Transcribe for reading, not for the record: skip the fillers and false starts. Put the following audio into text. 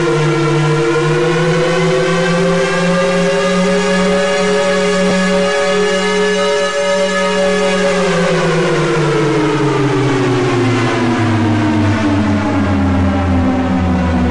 (no speech)